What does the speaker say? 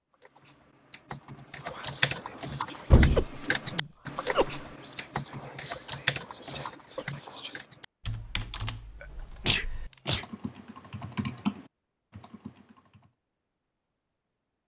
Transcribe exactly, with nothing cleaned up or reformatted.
(no speech)